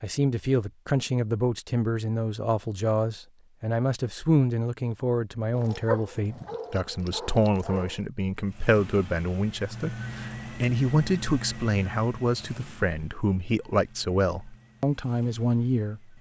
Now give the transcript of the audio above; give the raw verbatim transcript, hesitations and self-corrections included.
I seemed to feel the crunching of the boat's timbers in those awful jaws, and I must have swooned in looking forward to my own terrible fate. Jackson was torn with emotion at being compelled to abandon Winchester, and he wanted to explain how it was to the friend whom he liked so well. A long time is one year,